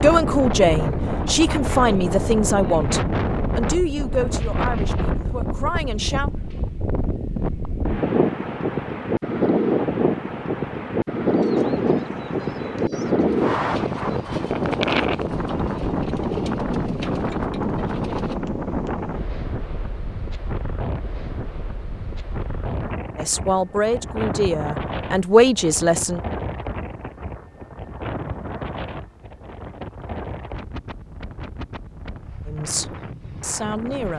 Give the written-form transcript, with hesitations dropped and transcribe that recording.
Go and call Jane. She can find me the things I want. And do you go to your Irish people who are crying and shouting. While bread grew dear and wages lessened. Sound nearer.